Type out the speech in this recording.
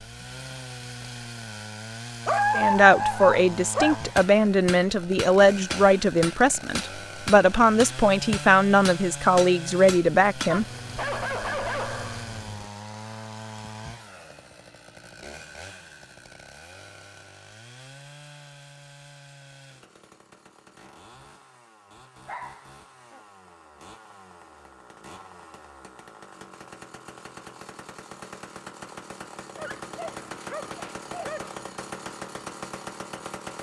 stand out for a distinct abandonment of the alleged right of impressment, but upon this point he found none of his colleagues ready to back him.